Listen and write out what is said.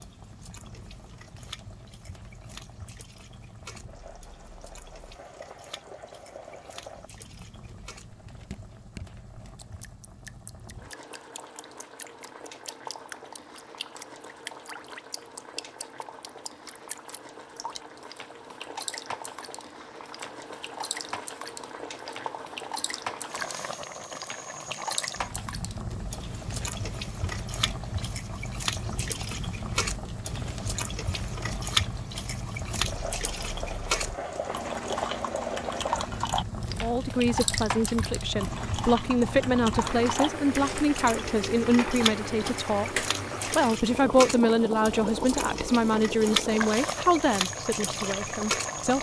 All degrees of pleasant infliction, blocking the fitmen out of places and blackening characters in unpremeditated talk. Well, but if I bought the mill and allowed your husband to act as my manager in the same way, how then? Said Mr. Wakem. So